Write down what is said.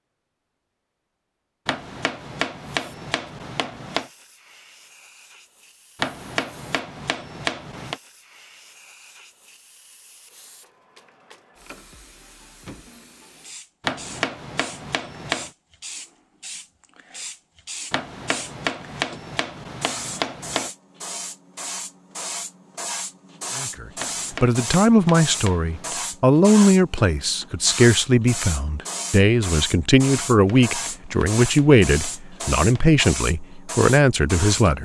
But at the time of my story, a lonelier place could scarcely be found. Days was continued for a week, during which he waited, not impatiently, for an answer to his letter.